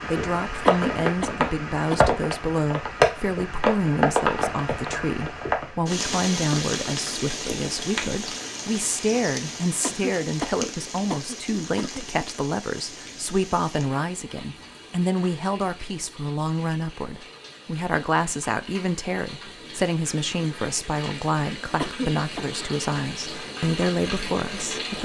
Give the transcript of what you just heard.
They dropped from the ends of the big boughs to those below, fairly pouring themselves off the tree, while we climbed downward as swiftly as we could. We stared and stared until it was almost too late to catch the levers, sweep off and rise again, and then we held our peace for a long run upward. We had our glasses out, even Terry, setting his machine for a spiral glide, clapped binoculars to his eyes. And there lay before us, at